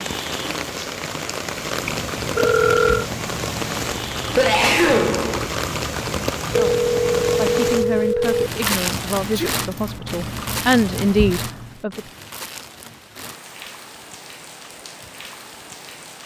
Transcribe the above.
By keeping her in perfect ignorance of our visit to the hospital, and, indeed, of the